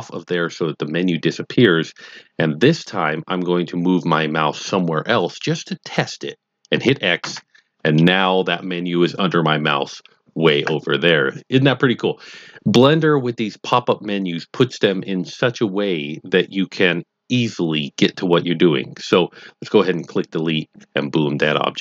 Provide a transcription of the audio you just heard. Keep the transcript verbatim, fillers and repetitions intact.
of there so that the menu disappears. And this time I'm going to move my mouse somewhere else just to test it and hit X. And now that menu is under my mouse way over there. Isn't that pretty cool? Blender with these pop-up menus puts them in such a way that you can easily get to what you're doing. So let's go ahead and click delete and boom, that object.